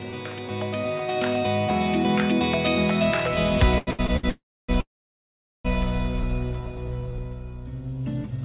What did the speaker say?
(no speech)